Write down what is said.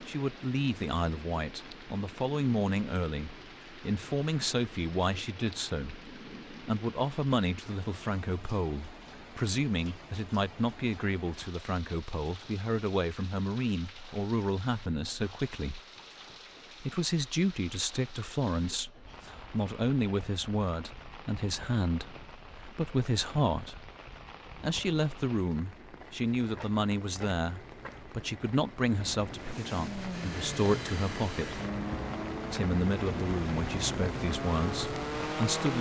She would leave the Isle of Wight on the following morning early, informing Sophie why she did so, and would offer money to the little Franco-Pole, presuming that it might not be agreeable to the Franco-Pole to be hurried away from her marine or rural happiness so quickly. It was his duty to stick to Florence, not only with his word and his hand, but with his heart. As she left the room, she knew that the money was there, but she could not bring herself to pick it up and restore it to her pocket. Tim in the middle of the room when she spoke these words, and stood